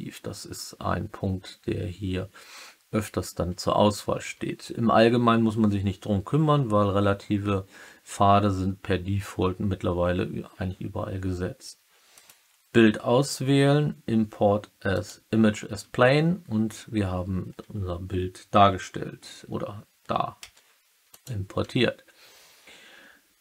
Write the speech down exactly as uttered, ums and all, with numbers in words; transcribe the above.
Das ist ein Punkt, der hier öfters dann zur Auswahl steht. Im Allgemeinen muss man sich nicht drum kümmern, weil relative Pfade sind per Default mittlerweile eigentlich überall gesetzt. Bild auswählen, Import as Image as Plane und wir haben unser Bild dargestellt oder da importiert.